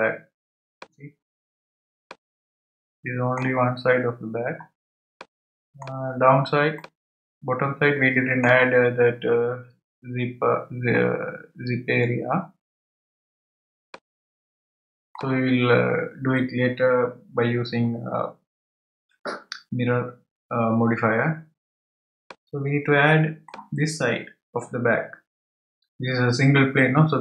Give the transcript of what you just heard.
back. See, this is only one side of the bag. Downside, bottom side, we didn't add that zip area, so we will do it later by using mirror modifier. So we need to add this side of the bag. This is a single plane, no? So